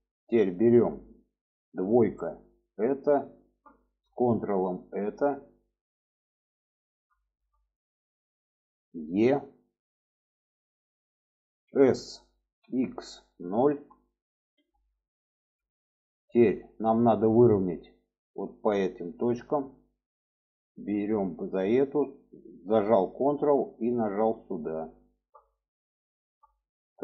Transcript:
Теперь берем двойка, это с контролом, это Е, С, Х, 0. Теперь нам надо выровнять вот по этим точкам. Берем за эту, зажал Ctrl и нажал сюда.